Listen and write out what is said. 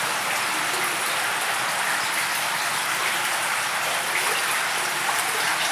(no speech)